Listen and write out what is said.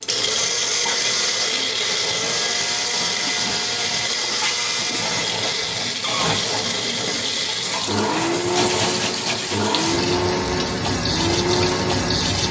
(no speech)